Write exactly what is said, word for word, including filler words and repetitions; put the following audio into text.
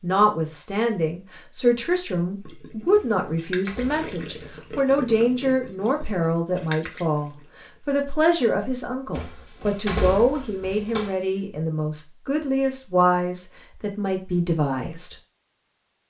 Notwithstanding, Sir Tristram would not refuse the message, for no danger nor peril that might fall, for the pleasure of his uncle; but to go he made him ready in the most goodliest wise that might be devised.